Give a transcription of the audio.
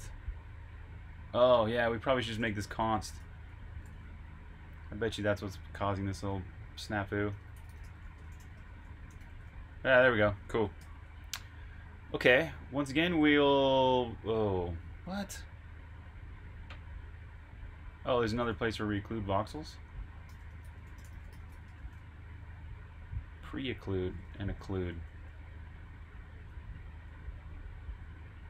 Oh, yeah, we probably should just make this const. I bet you that's what's causing this little snafu. Yeah, there we go. Cool. Okay, once again, we'll... Oh, what? Oh, there's another place where we occlude voxels. Pre-occlude and occlude.